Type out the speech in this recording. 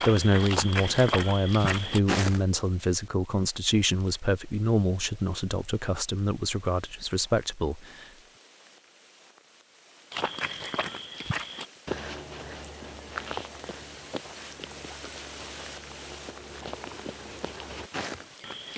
There was no reason whatever why a man who, in mental and physical constitution, was perfectly normal should not adopt a custom that was regarded as respectable.